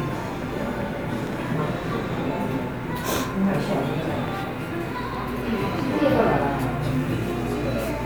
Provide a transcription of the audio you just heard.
(no speech)